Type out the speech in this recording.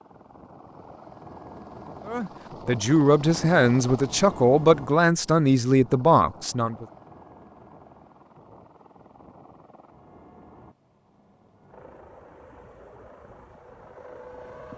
The Jew rubbed his hands with a chuckle, but glanced uneasily at the box.